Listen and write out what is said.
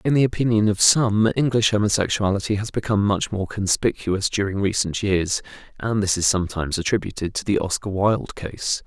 In the opinion of some, English homosexuality has become much more conspicuous during recent years, and this is sometimes attributed to the Oscar Wilde case.